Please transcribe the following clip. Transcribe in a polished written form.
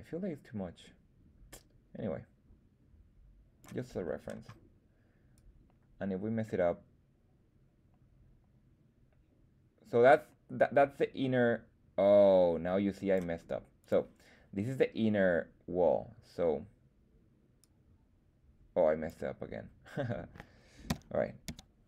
I feel like it's too much. Anyway, just a reference. And if we mess it up, so that's the inner. Oh, now you see I messed up. So this is the inner wall. So, oh, I messed up again. All right.